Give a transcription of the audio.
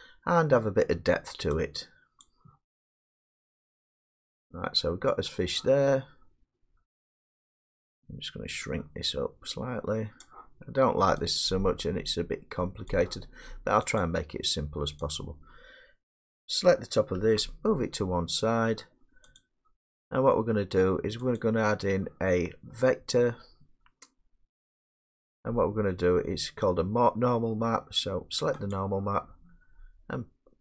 and have a bit of depth to it. Right, so we've got his fish there. I'm just going to shrink this up slightly. I don't like this so much and it's a bit complicated, but I'll try and make it as simple as possible. Select the top of this, move it to one side, and what we're going to do is we're going to add in a vector, and what we're going to do is called a normal map. So select the normal map and